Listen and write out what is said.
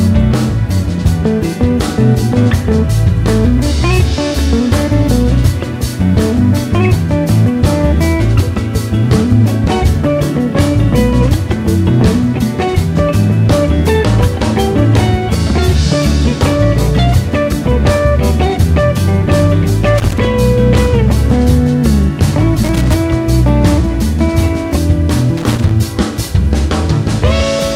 (no speech)